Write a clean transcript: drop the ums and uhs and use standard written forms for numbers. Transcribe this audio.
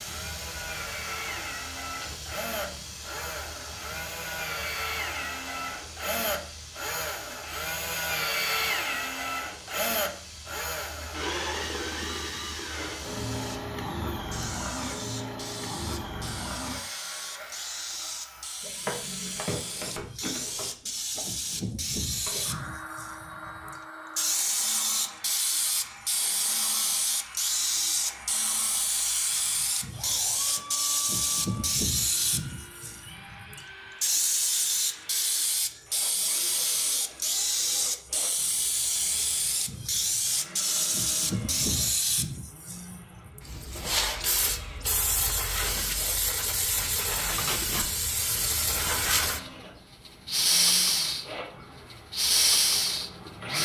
(no speech)